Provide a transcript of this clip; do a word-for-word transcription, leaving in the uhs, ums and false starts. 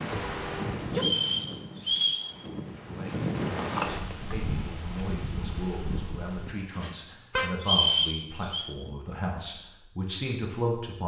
Maybe the noiseless whirls around the tree trunks and above the platform of the house, which seemed to float upon